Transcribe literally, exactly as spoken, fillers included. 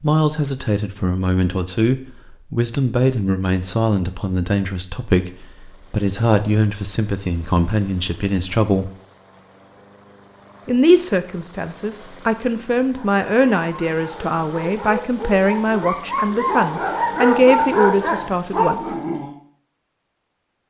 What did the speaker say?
Miles hesitated for a moment or two. Wisdom bade him remain silent upon the dangerous topic, but his heart yearned for sympathy and companionship in his trouble. In these circumstances, I confirmed my own idea as to our way by comparing my watch and the sun, and gave the order to start at once.